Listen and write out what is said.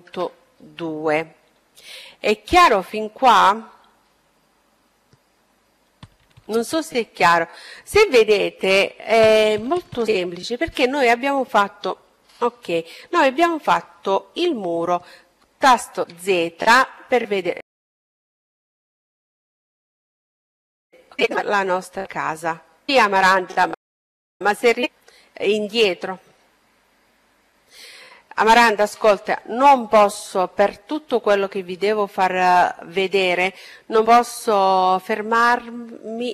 2. È chiaro fin qua? Non so se è chiaro. Se vedete è molto semplice, perché noi abbiamo fatto il muro, tasto Z per vedere la nostra casa. Qui Amaranta, ma se indietro. Amaranta, ascolta, non posso, per tutto quello che vi devo far vedere, non posso fermarmi